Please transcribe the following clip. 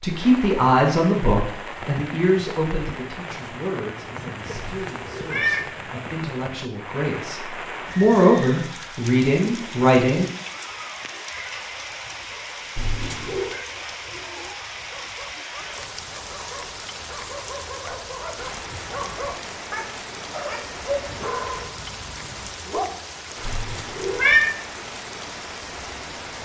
To keep the eyes on the book and the ears open to the teacher's words is a mysterious source of intellectual grace. Moreover, reading, writing,